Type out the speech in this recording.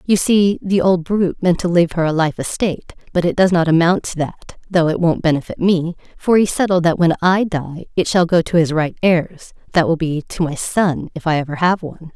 You see, the old brute meant to leave her a life estate, but it does not amount to that, though it won't benefit me, for he settled that when I die, it shall go to his right heirs. That will be to my son, if I ever have one.